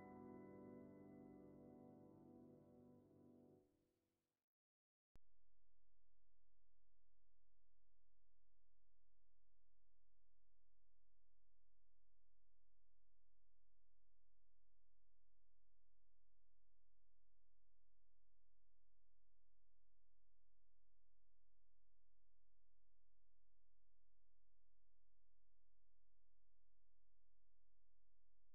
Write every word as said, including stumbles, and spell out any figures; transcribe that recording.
(no speech)